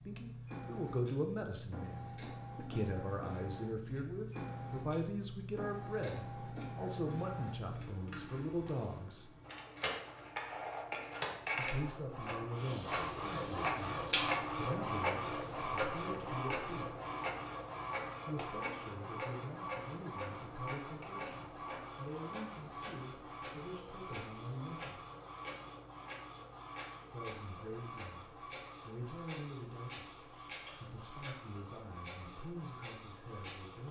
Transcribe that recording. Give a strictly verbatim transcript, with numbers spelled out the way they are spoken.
Pinky, we will go to a medicine man. We can't have our eyes interfered with, for by these we get our bread. Also mutton chop bones for little dogs. Please stop the roll alone. He was quite sure that they were not anything to public consumption. There were reasons, too, for which people had no money. Dogs is very good. They returned into the darkness, with the spots in his eyes and plumes across his head were very